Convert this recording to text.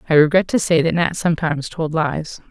I regret to say that Nat sometimes told lies.